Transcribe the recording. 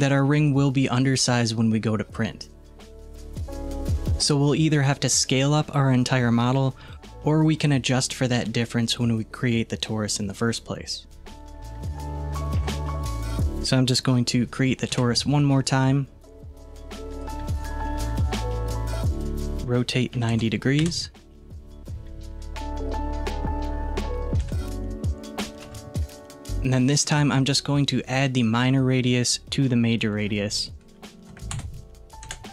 that our ring will be undersized when we go to print. So we'll either have to scale up our entire model, or we can adjust for that difference when we create the torus in the first place. So I'm just going to create the torus one more time, rotate 90 degrees, and then this time I'm just going to add the minor radius to the major radius.